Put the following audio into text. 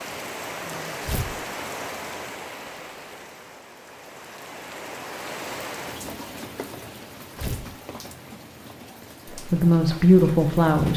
With the most beautiful flowers.